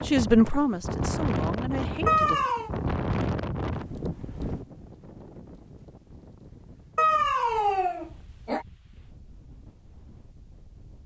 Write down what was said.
She has been promised it so long, and I hate to